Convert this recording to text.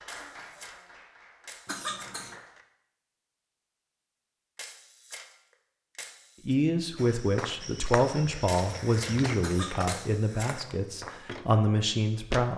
Ease with which the 12-inch ball was usually caught in the baskets on the machine's prow.